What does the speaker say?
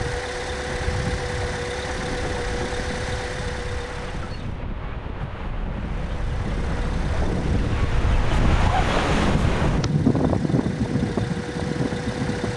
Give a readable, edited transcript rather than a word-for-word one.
(no speech)